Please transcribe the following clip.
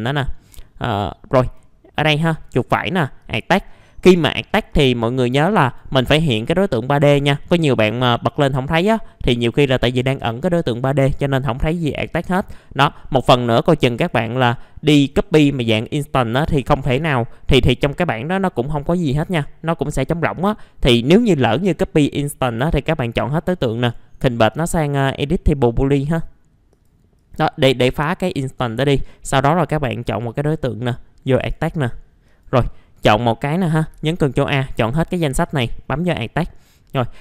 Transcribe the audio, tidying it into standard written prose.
nó nè. Rồi ở đây ha, chuột phải nè, attack. Khi mà attack thì mọi người nhớ là mình phải hiện cái đối tượng 3D nha. Có nhiều bạn mà bật lên không thấy á, thì nhiều khi là tại vì đang ẩn cái đối tượng 3D cho nên không thấy gì attack hết. Đó, một phần nữa coi chừng các bạn là đi copy mà dạng instant á, thì không thể nào, thì trong cái bảng đó nó cũng không có gì hết nha, nó cũng sẽ trống rỗng á. Thì nếu như lỡ như copy instant á, thì các bạn chọn hết đối tượng nè, convert nó sang editable boolean ha. Đó, để phá cái instant đó đi. Sau đó là các bạn chọn một cái đối tượng nè, vô attack nè. Rồi chọn một cái nè ha, nhấn Ctrl A, chọn hết cái danh sách này, bấm vô attack. Rồi